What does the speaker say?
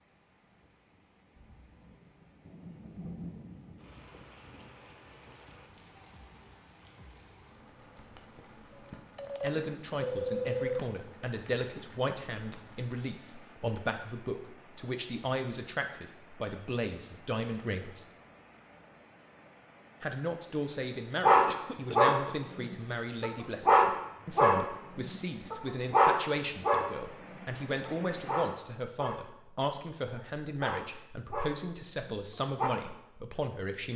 Elegant trifles in every corner, and a delicate white hand in relief on the back of a book, to which the eye was attracted by the blaze of diamond rings. Had not D'Orsay been married, he would now have been free to marry Lady Blessington. Fawn was seized with an infatuation for the girl, and he went almost at once to her father, asking for her hand in marriage and proposing to settle a sum of money upon her if she